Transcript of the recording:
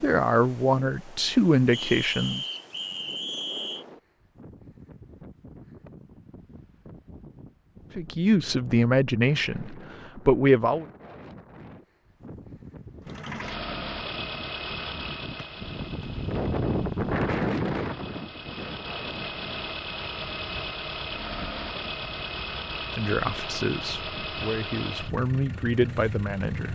There are one or two indications. Perfect use of the imagination, but we have always... offices, where he was warmly greeted by the manager.